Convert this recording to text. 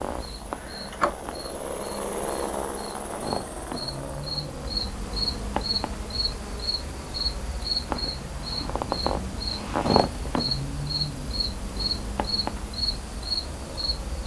(no speech)